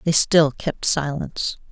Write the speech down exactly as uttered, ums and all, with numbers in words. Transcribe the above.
They still kept silence.